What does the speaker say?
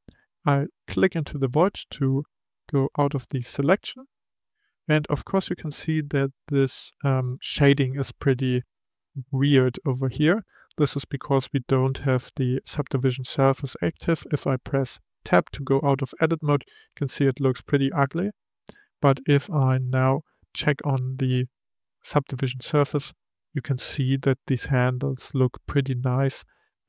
I click into the void to go out of the selection. And of course, you can see that this shading is pretty weird over here. This is because we don't have the subdivision surface active. If I press Tab to go out of edit mode, you can see it looks pretty ugly. But if I now check on the subdivision surface, you can see that these handles look pretty nice